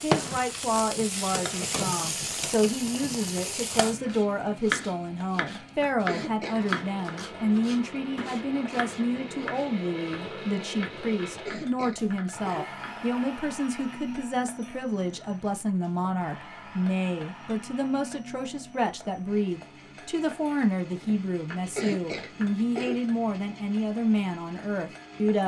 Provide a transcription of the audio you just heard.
His right claw is large and strong, so he uses it to close the door of his stolen home. Pharaoh had uttered damage, and the entreaty had been addressed neither to old Louis, the chief priest, nor to himself, the only persons who could possess the privilege of blessing the monarch, nay, but to the most atrocious wretch that breathed, to the foreigner, the Hebrew, Mesu, whom he hated more than any other man on earth. Judah